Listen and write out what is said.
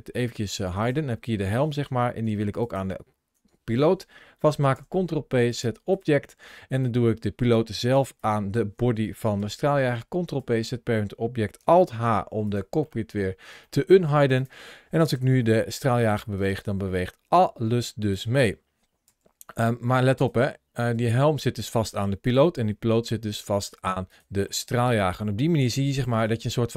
Eventjes hiden. Dan heb ik hier de helm, zeg maar. En die wil ik ook aan de piloot vastmaken. Ctrl-P, zet object. En dan doe ik de piloot zelf aan de body van de straaljager. Ctrl-P, zet parent object. Alt-H om de cockpit weer te unhiden. En als ik nu de straaljager beweeg, dan beweegt alles dus mee. Maar let op, hè. Die helm zit dus vast aan de piloot. En die piloot zit dus vast aan de straaljager. En op die manier zie je, zeg maar, dat je een soort